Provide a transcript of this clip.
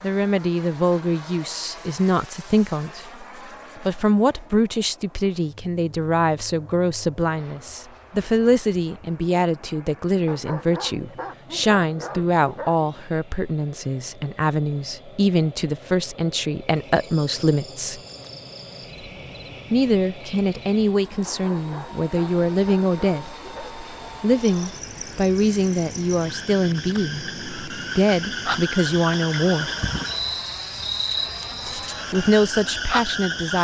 The remedy the vulgar use is not to think on't. But from what brutish stupidity can they derive so gross a blindness? The felicity and beatitude that glitters in virtue shines throughout all her appurtenances and avenues, even to the first entry and utmost limits. Neither can it any way concern you whether you are living or dead. Living, by reason that you are still in being. Dead, because you are no more. With no such passionate desire